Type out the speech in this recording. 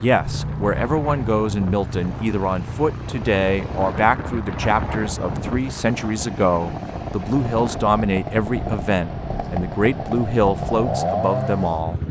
Yes, wherever one goes in Milton, either on foot today or back through the chapters of 3 centuries ago, the Blue Hills dominate every event, and the great Blue Hill floats above them all.